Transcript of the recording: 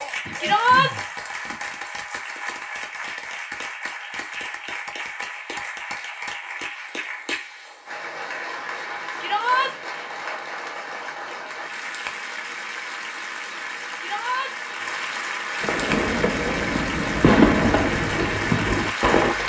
Get off!